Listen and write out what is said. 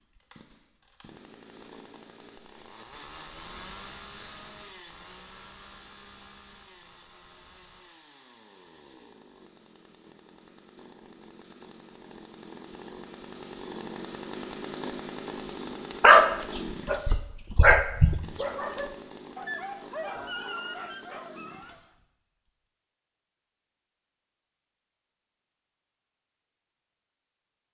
(no speech)